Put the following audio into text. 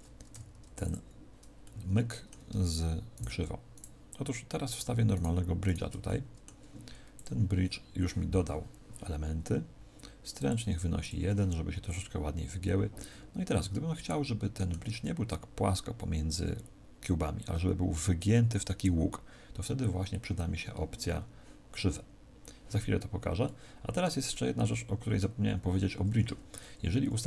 ten myk z krzywą. Otóż teraz wstawię normalnego bridge'a tutaj. Ten bridge już mi dodał elementy. Stręcz niech wynosi 1, żeby się troszeczkę ładniej wygięły. No i teraz, gdybym chciał, żeby ten bridge nie był tak płasko pomiędzy cubami, ale żeby był wygięty w taki łuk, to wtedy właśnie przyda mi się opcja krzywe. Za chwilę to pokażę. A teraz jest jeszcze jedna rzecz, o której zapomniałem powiedzieć o bridge'u. Jeżeli